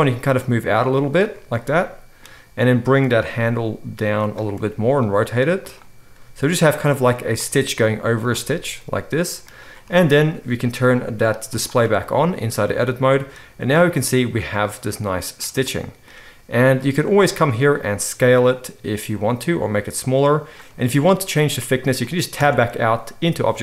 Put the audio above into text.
You can kind of move out a little bit like that, and then bring that handle down a little bit more and rotate it. So just have kind of like a stitch going over a stitch like this. And then we can turn that display back on inside the edit mode. And now you can see we have this nice stitching. And you can always come here and scale it if you want to, or make it smaller. And if you want to change the thickness, you can just tab back out into Object